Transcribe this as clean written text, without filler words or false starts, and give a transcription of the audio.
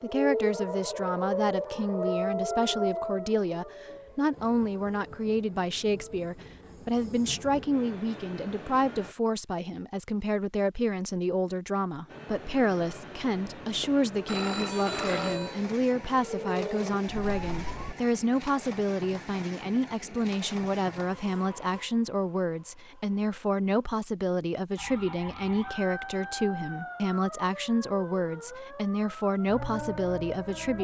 The characters of this drama, that of King Lear and especially of Cordelia, not only were not created by Shakespeare, but have been strikingly weakened and deprived of force by him as compared with their appearance in the older drama. But Perillus, Kent, assures the king of his love toward him, and Lear, pacified, goes on to Regan. There is no possibility of finding any explanation whatever of Hamlet's actions or words, and therefore no possibility of attributing any character to him. Hamlet's actions or words, and therefore no possibility of attributing